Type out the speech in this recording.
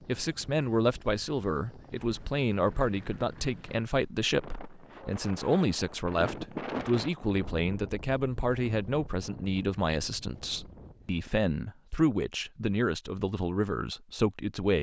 If 6 men were left by Silver, it was plain our party could not take and fight the ship, and since only 6 were left, it was equally plain that the cabin party had no present need of my assistance. The fen, through which the nearest of the little rivers soaked its way